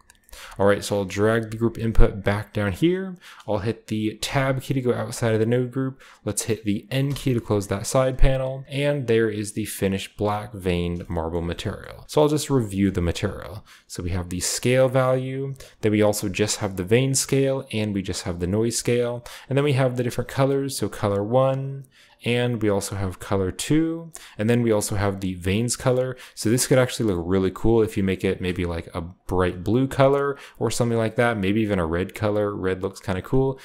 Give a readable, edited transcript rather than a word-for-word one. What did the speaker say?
All right, so I'll drag the group input back down here. I'll hit the tab key to go outside of the node group. Let's hit the N key to close that side panel. And there is the finished black veined marble material. So I'll just review the material. So we have the scale value, then we also just have the vein scale, and we just have the noise scale. And then we have the different colors, so color 1, and we also have color 2, and then we also have the veins color. So this could actually look really cool if you make it maybe like a bright blue color or something like that, maybe even a red color. Red looks kind of cool.